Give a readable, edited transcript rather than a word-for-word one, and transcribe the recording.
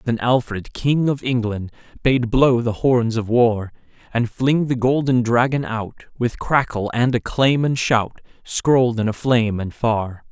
Then Alfred, King of England, bade blow the horns of war, and fling the golden dragon out, with crackle and acclaim and shout, scrolled in a flame and far.